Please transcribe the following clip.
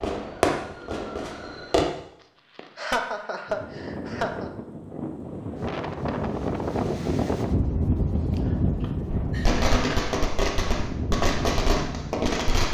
(no speech)